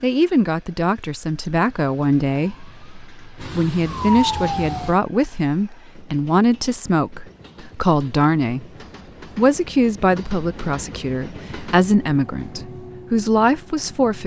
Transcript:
They even got the doctor some tobacco one day, when he had finished what he had brought with him and wanted to smoke, called Darnay, was accused by the public prosecutor as an emigrant, whose life was forfeit